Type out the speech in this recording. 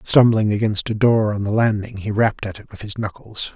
Stumbling against a door on the landing, he rapped at it with his knuckles.